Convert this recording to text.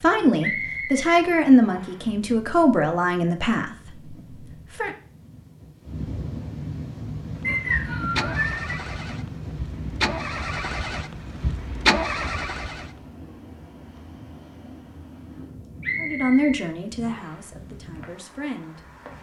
Finally, the tiger and the monkey came to a cobra lying in the path. On their journey to the house of the tiger's friend.